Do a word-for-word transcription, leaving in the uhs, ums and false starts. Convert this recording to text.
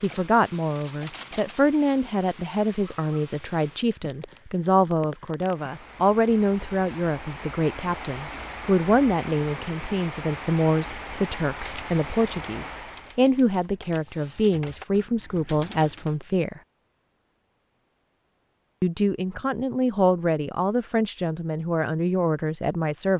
He forgot, moreover, that Ferdinand had at the head of his armies a tried chieftain, Gonzalvo of Cordova, already known throughout Europe as the Great Captain, who had won that name in campaigns against the Moors, the Turks, and the Portuguese, and who had the character of being as free from scruple as from fear. You do incontinently hold ready all the French gentlemen who are under your orders at my service.